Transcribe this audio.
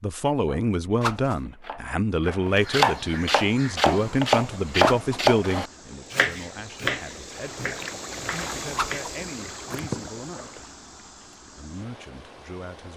The following was well done, and a little later the two machines drew up in front of the big office building in which Colonel Ashley had his headquarters. He could get any reasonable amount. The merchant drew out his